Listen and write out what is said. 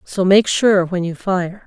So make sure when you fire,